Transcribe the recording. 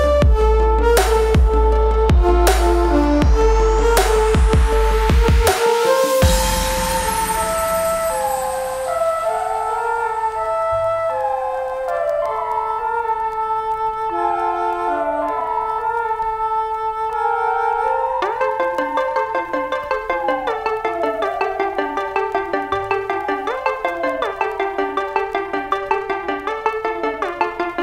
(no speech)